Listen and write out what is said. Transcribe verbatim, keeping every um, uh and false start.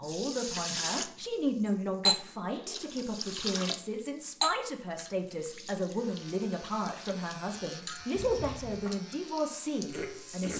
Hold upon her. She need no longer fight to keep up appearances in spite of her status as a woman living apart from her husband, little better than a divorcee, an